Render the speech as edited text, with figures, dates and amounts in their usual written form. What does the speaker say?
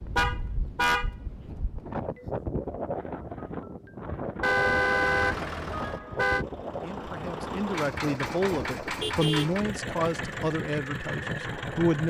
And perhaps indirectly the whole of it from the annoyance caused to other advertisers who would